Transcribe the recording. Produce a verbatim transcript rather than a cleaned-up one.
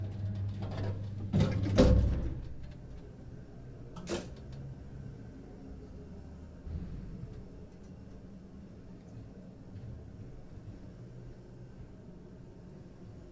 (no speech)